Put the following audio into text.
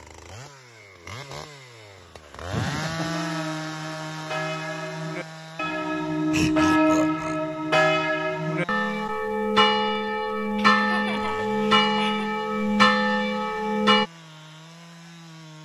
(no speech)